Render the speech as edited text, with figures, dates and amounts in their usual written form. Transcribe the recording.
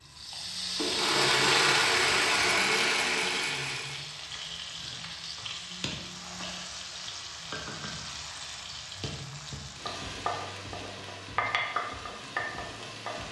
(no speech)